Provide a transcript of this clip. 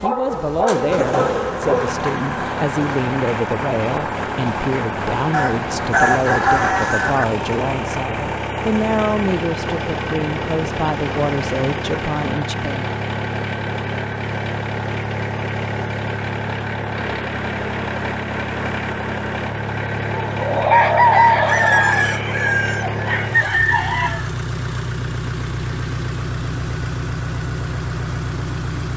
"He was below there," said the student, as he leaned over the rail and peered downwards to the lower deck of a barge alongside. The narrow meagre strip of green close by the water's edge upon each bank.